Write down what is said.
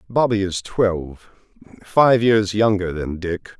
Bobby is 12, 5 years younger than Dick.